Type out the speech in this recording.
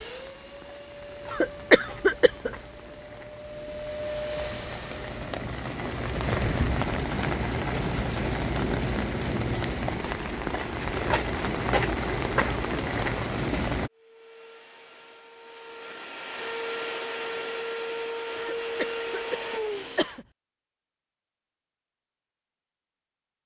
(no speech)